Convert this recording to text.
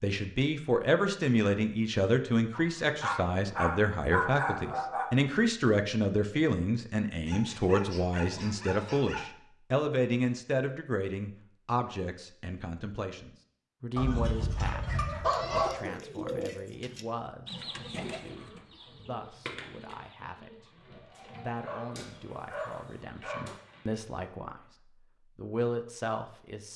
They should be forever stimulating each other to increase exercise of their higher faculties, an increased direction of their feelings and aims towards wise instead of foolish, elevating instead of degrading objects and contemplations. Redeem what is past, transform every it was into. Thus would I have it. That only do I call redemption. This likewise. The will itself is